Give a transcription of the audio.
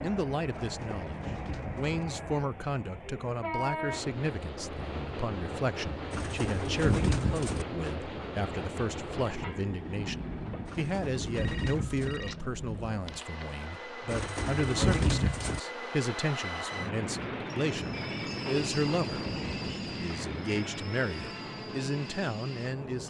In the light of this knowledge, Wayne's former conduct took on a blacker significance than, upon reflection, she had charitably clothed it with after the first flush of indignation. He had as yet no fear of personal violence from Wayne, but under the circumstances, his attentions were an insult. Glacia is her lover, is engaged to marry her, is in town, and is